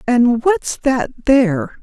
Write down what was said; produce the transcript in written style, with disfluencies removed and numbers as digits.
And what's that there?